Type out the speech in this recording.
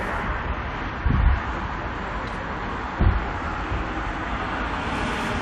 (no speech)